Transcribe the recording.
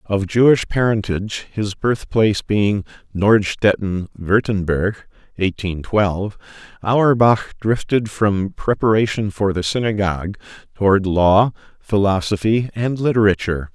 Of Jewish parentage, his birthplace being Nordstetten, Württemberg, 1812, Auerbach drifted from preparation for the synagogue toward law, philosophy, and literature.